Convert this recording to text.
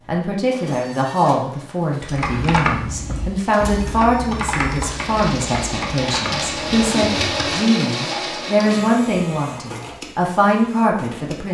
and particularly the hall with the 4 and 20 rooms, and found it far to exceed his fondest expectations. He said, "Gina, there is one thing wanting, a fine carpet for the